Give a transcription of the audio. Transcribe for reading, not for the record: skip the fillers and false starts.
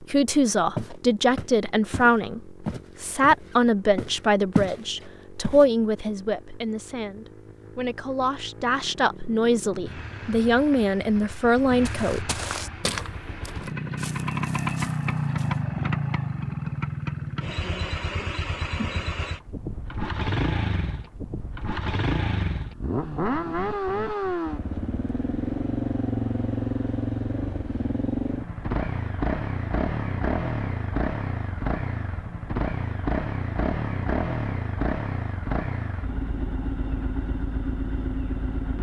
Kutuzov, dejected and frowning, sat on a bench by the bridge, toying with his whip in the sand, when a kalosh dashed up noisily. The young man in the fur-lined coat